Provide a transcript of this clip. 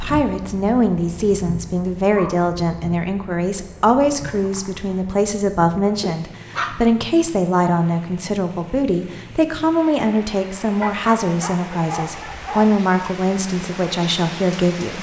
Pirates, knowing these seasons, being very diligent in their inquiries, always cruised between the places above mentioned, but in case they light on no considerable booty, they commonly undertake some more hazardous enterprises, one remarkable instance of which I shall here give you.